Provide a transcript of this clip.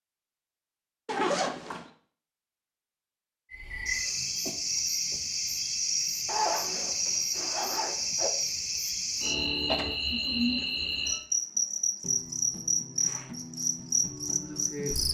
(no speech)